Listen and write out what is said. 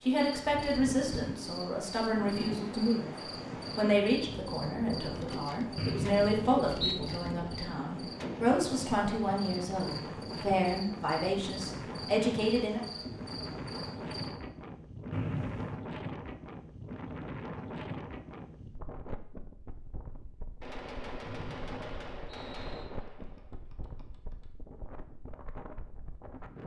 She had expected resistance or a stubborn refusal to move. When they reached the corner and took the car, it was nearly full of people going uptown. Rose was 21 years old, fair, vivacious, educated in